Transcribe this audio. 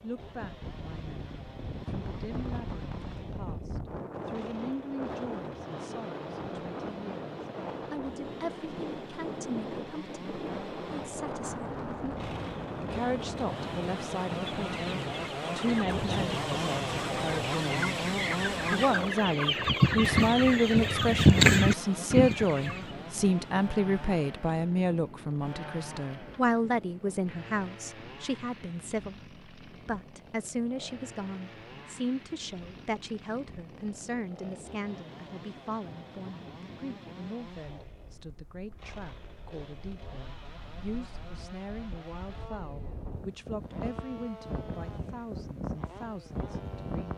Look back, my men, through the dim labyrinth of the past, through the mingling joys and sorrows of 20 years. I will do everything I can to make her comfortable and satisfied with me. The carriage stopped at the left side of the portico. 2 men presented themselves at the carriage window. The one was Ali, who, smiling with an expression of the most sincere joy, seemed amply repaid by a mere look from Monte Cristo. While Letty was in her house, she had been civil, but as soon as she was gone, seemed to show that she held her concerned in the scandal that had befallen for her. At the north end stood the great trap called a decoy, used for snaring the wild fowl, which flocked every winter by thousands and thousands to bring